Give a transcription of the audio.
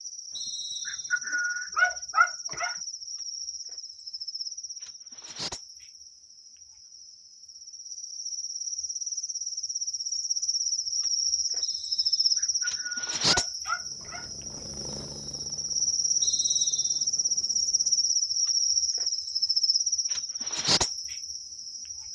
(no speech)